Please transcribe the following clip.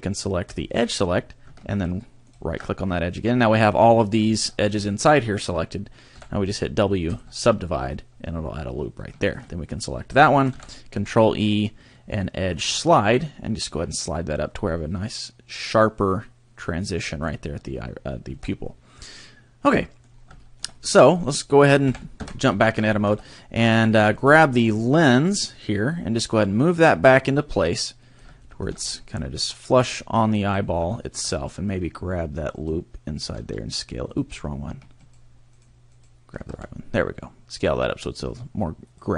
can select the edge select, and then right-click on that edge again. Now we have all of these edges inside here selected. Now we just hit W, subdivide, and it'll add a loop right there. Then we can select that one, Control E, and edge slide, and just go ahead and slide that up to where we have a nice, sharper transition right there at the pupil. Okay, so let's go ahead and jump back in edit mode and grab the lens here and just go ahead and move that back into place where it's kind of just flush on the eyeball itself, and maybe grab that loop inside there and scale. Oops, wrong one. Grab the right one. There we go. Scale that up so it's a more